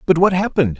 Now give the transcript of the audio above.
But what happened?